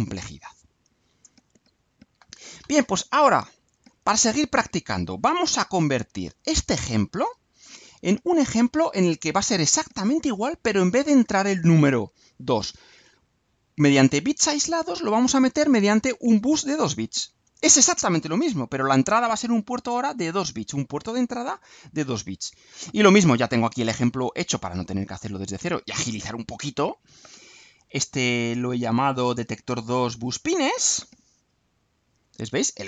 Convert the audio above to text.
complejidad. Bien, pues ahora, para seguir practicando, vamos a convertir este ejemplo en un ejemplo en el que va a ser exactamente igual, pero en vez de entrar el número 2 mediante bits aislados, lo vamos a meter mediante un bus de 2 bits. Es exactamente lo mismo, pero la entrada va a ser un puerto ahora de 2 bits, un puerto de entrada de 2 bits. Y lo mismo, ya tengo aquí el ejemplo hecho para no tener que hacerlo desde cero y agilizar un poquito. Este lo he llamado detector 2 bus pines. ¿Veis?